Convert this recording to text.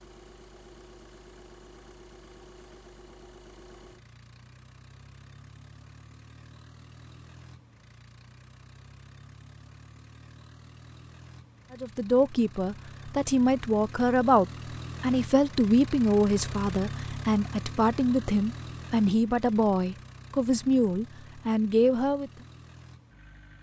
Of the doorkeeper that he might walk her about. And he fell to weeping over his father, and at parting with him, and he but a boy, took of his mule, and gave her with